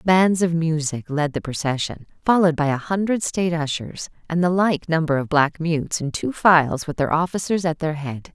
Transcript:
Bands of music led the procession, followed by 100 state ushers and the like number of black mutes in 2 files with their officers at their head.